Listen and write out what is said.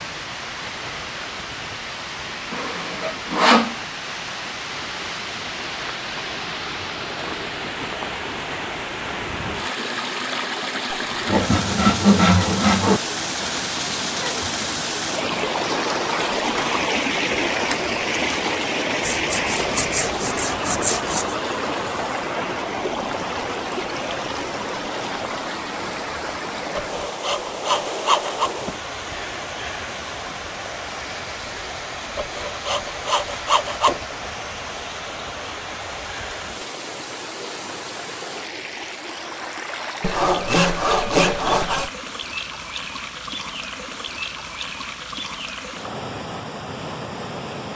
(no speech)